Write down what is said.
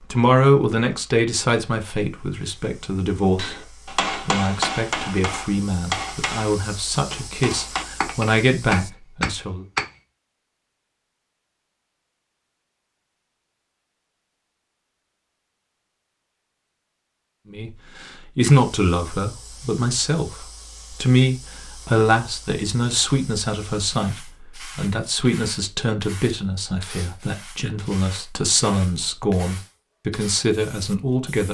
Tomorrow or the next day decides my fate with respect to the divorce, when I expect to be a free man. But I will have such a kiss when I get back, and so... me is not to love her, but myself. To me, alas, there is no sweetness out of her sight, and that sweetness has turned to bitterness, I fear, that gentleness to sullen scorn, to consider as an altogether